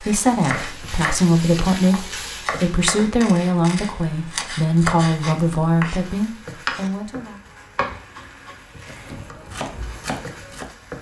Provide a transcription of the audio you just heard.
They set out, passing over the Pont-Neuf. They pursued their way along the quay, then called L'Abreuvoir-Pépin, and went around.